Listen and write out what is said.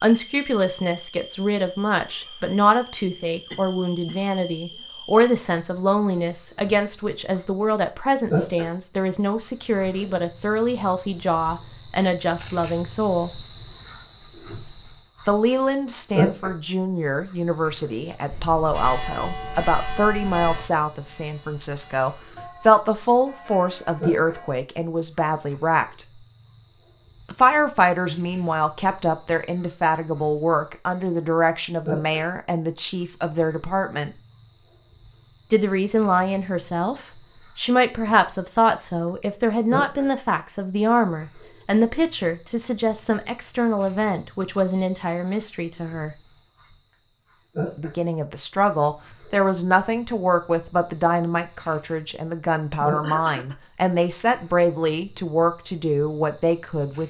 Unscrupulousness gets rid of much, but not of toothache or wounded vanity, or the sense of loneliness, against which, as the world at present stands, there is no security but a thoroughly healthy jaw and a just loving soul. The Leland Stanford Junior University at Palo Alto, about 30 miles south of San Francisco, felt the full force of the earthquake and was badly wrecked. The firefighters, meanwhile, kept up their indefatigable work under the direction of the mayor and the chief of their department. Did the reason lie in herself? She might perhaps have thought so if there had not been the facts of the armor, and the picture to suggest some external event which was an entire mystery to her. At the beginning of the struggle, there was nothing to work with but the dynamite cartridge and the gunpowder mine, and they set bravely to work to do what they could with